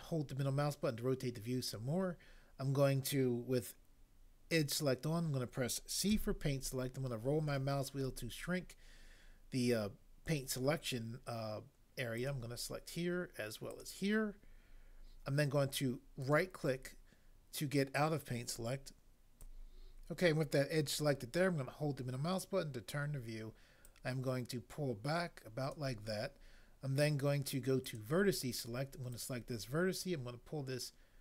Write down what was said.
hold the middle mouse button to rotate the view some more. I'm going to, with edge select on, I'm going to press C for paint select. I'm going to roll my mouse wheel to shrink the paint selection area. I'm going to select here as well as here. I'm then going to right click to get out of paint select. Okay, with that edge selected there, I'm going to hold the middle mouse button to turn the view. I'm going to pull back about like that. I'm then going to go to vertice select. I'm going to select this vertice. I'm going to pull this